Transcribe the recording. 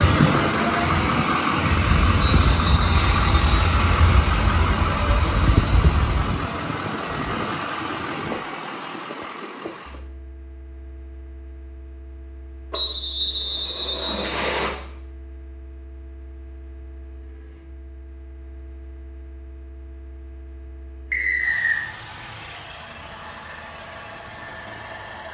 (no speech)